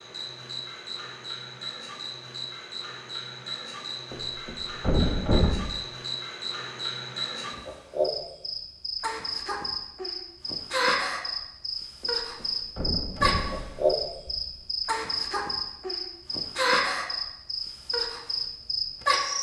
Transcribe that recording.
(no speech)